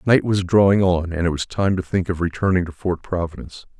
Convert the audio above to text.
Night was drawing on, and it was time to think of returning to Fort Providence.